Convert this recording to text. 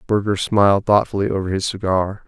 Burger smiled thoughtfully over his cigar.